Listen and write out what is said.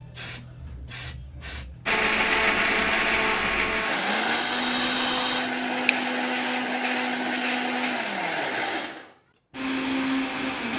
(no speech)